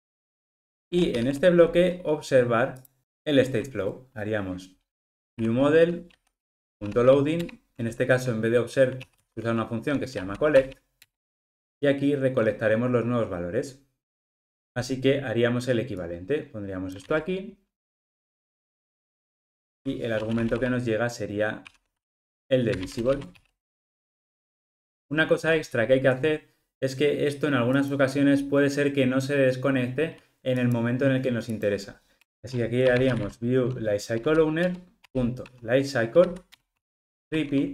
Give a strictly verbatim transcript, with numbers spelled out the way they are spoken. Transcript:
Y en este bloque observar el Stateflow. Haríamos viewModel.loading. En este caso, en vez de observe, usar una función que se llama collect. Y aquí recolectaremos los nuevos valores. Así que haríamos el equivalente. Pondríamos esto aquí. Y el argumento que nos llega sería el de visible. Una cosa extra que hay que hacer es que esto en algunas ocasiones puede ser que no se desconecte en el momento en el que nos interesa. Así que aquí haríamos view lifecycle owner punto lifecycle repeat